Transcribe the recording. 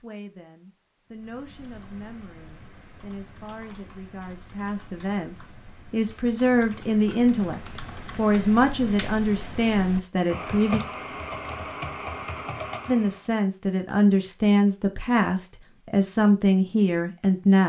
way, then, the notion of memory, in as far as it regards past events, is preserved in the intellect, for as much as it understands that it in the sense that it understands the past as something here and now.